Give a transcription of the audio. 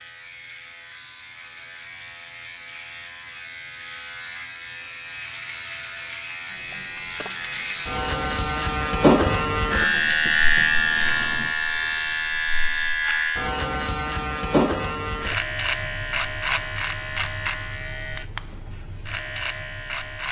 (no speech)